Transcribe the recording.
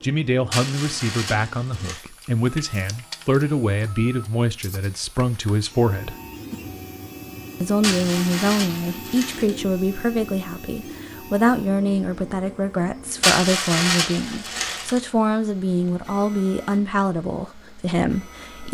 Jimmie Dale hung the receiver back on the hook and with his hand flirted away a bead of moisture that had sprung to his forehead. It's only in his own way, each creature would be perfectly happy, without yearning or pathetic regrets for other forms of being. Such forms of being would all be unpalatable to him,